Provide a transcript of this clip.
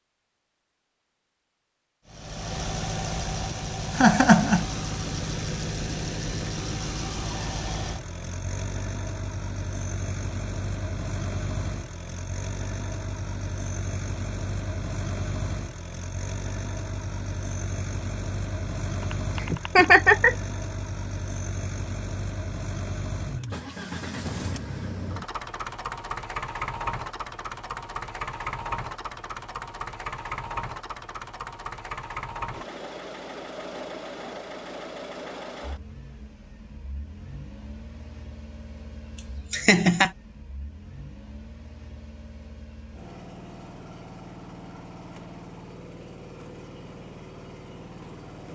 (no speech)